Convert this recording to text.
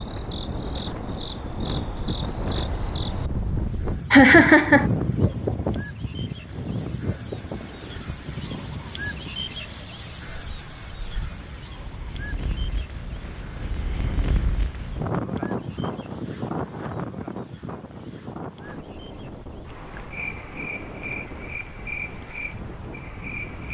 (no speech)